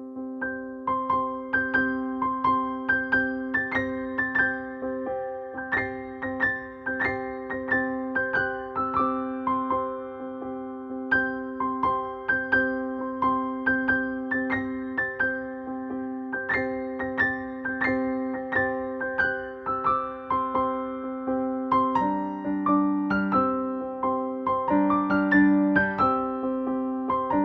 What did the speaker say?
(no speech)